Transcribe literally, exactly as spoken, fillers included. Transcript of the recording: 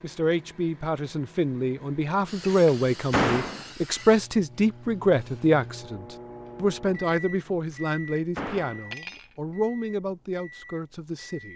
Mister H B Patterson Finlay, on behalf of the railway company, expressed his deep regret at the accident. Were spent either before his landlady's piano or roaming about the outskirts of the city.